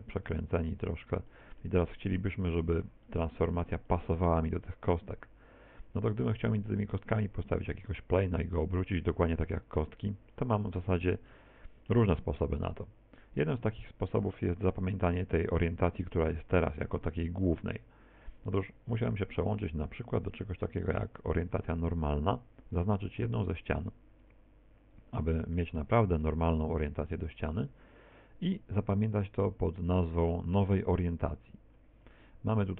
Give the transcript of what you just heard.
przekręceni troszkę i teraz chcielibyśmy, żeby transformacja pasowała mi do tych kostek. No to gdybym chciał między tymi kostkami postawić jakiegoś plane'a i go obrócić dokładnie tak jak kostki, to mam w zasadzie różne sposoby na to. Jednym z takich sposobów jest zapamiętanie tej orientacji, która jest teraz, jako takiej głównej. Otóż musiałem się przełączyć na przykład do czegoś takiego jak orientacja normalna, zaznaczyć jedną ze ścian, aby mieć naprawdę normalną orientację do ściany i zapamiętać to pod nazwą nowej orientacji. Mamy tutaj